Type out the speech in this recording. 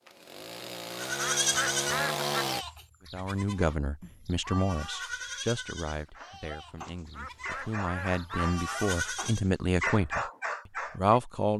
With our new governor, Mr. Morris, just arrived there from England, with whom I had been before intimately acquainted. Ralph called